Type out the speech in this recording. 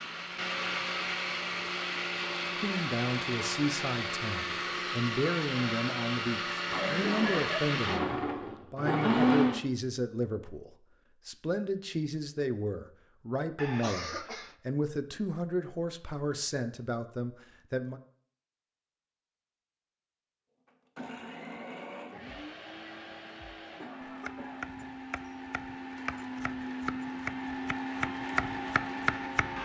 Down to a seaside town and burying them on the beach. I remember a friend of mine buying a couple of cheeses at Liverpool. Splendid cheeses they were, ripe and mellow, and with a 200 horsepower scent about them that